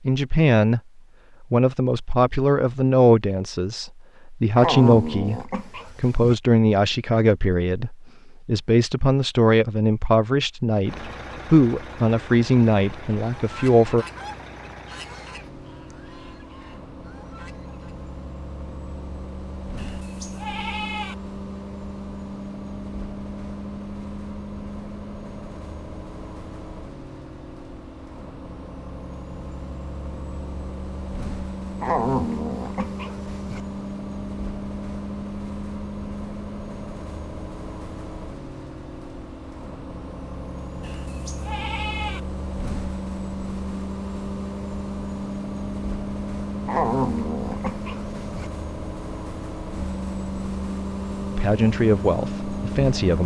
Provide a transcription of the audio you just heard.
In Japan, one of the most popular of the No dances, the Hachinoki, composed during the Ashikaga period, is based upon the story of an impoverished knight who, on a freezing night and lack of fuel for pageantry of wealth, the fancy of